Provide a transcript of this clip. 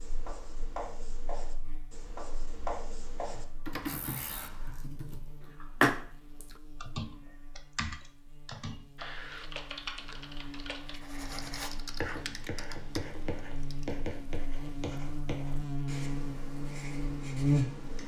(no speech)